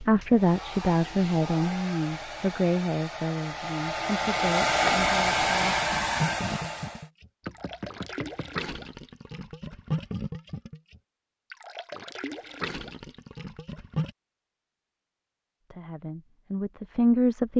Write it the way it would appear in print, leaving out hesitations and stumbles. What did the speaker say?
After that she bowed her head on her hands, her grey hair fell over them, and she gulped into her to heaven, and with the fingers of the